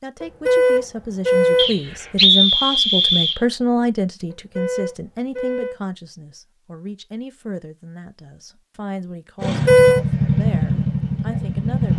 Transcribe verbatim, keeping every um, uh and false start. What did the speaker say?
Now take which of these suppositions you please. It is impossible to make personal identity to consist in anything but consciousness, or reach any further than that does. Finds what he calls himself there. I think another